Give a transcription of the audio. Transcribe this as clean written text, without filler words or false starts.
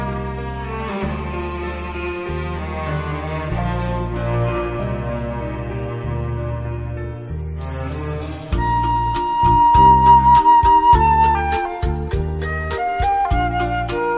(no speech)